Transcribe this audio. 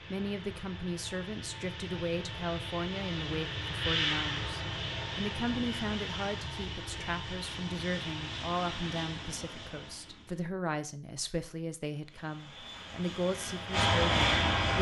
Many of the company's servants drifted away to California in the wake of the 49ers, and the company found it hard to keep its trappers from deserting all up and down the Pacific coast for the horizon as swiftly as they had come, and the gold seekers